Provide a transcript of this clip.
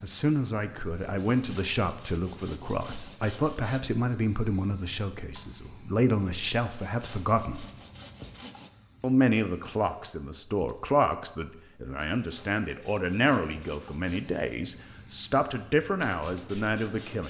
As soon as I could, I went to the shop to look for the cross. I thought perhaps it might have been put in one of the showcases, or laid on a shelf, perhaps forgotten. Well, many of the clocks in the store, clocks that, as I understand it, ordinarily go for many days, stopped at different hours the night of the killing.